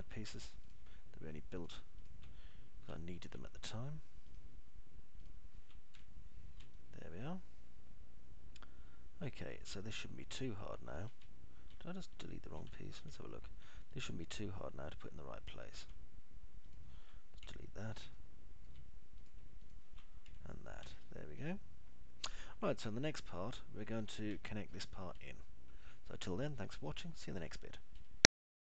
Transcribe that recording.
pieces that we only built because I needed them at the time. There we are. Okay, so this shouldn't be too hard now. Did I just delete the wrong piece? Let's have a look. This shouldn't be too hard now to put in the right place. Let's delete that. And that. There we go. Right, so in the next part, we're going to connect this part in. So till then, thanks for watching. See you in the next bit.